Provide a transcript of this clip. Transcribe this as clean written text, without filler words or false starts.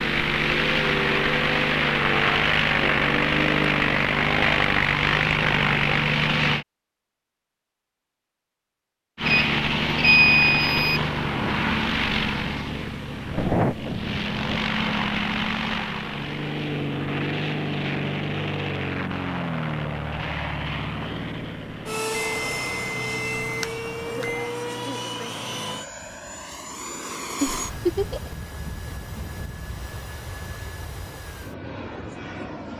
(no speech)